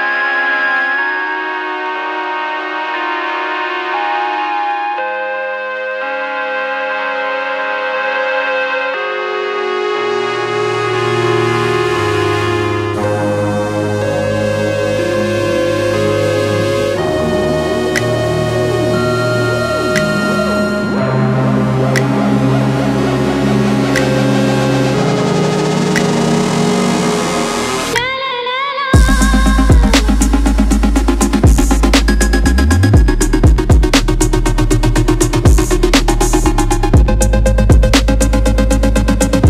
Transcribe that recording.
(no speech)